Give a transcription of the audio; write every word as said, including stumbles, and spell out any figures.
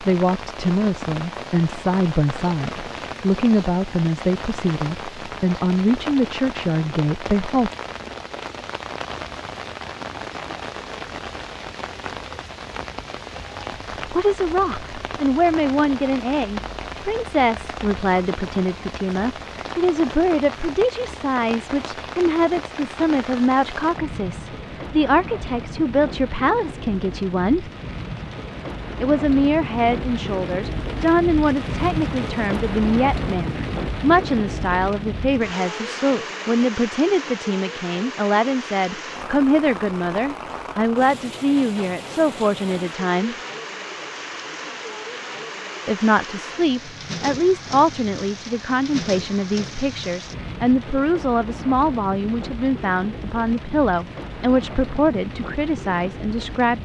They walked timorously and side by side, looking about them as they proceeded, and on reaching the churchyard gate they halted. What is a rock, and where may one get an egg? Princess, replied the pretended Fatima, it is a bird of prodigious size which inhabits the summit of Mount Caucasus. The architects who built your palace can get you one. It was a mere head and shoulders, done in what is technically termed a vignette manner, much in the style of the favorite heads of Soult. When the pretended Fatima came, Aladdin said, Come hither, good mother. I am glad to see you here at so fortunate a time. If not to sleep, at least alternately to the contemplation of these pictures and the perusal of a small volume which had been found upon the pillow, and which purported to criticize and describe